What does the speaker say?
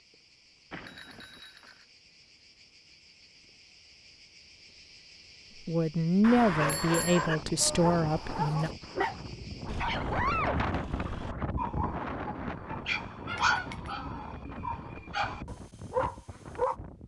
Would never be able to store up enough.